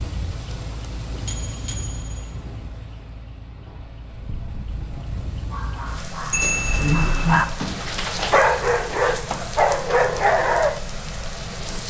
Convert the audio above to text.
(no speech)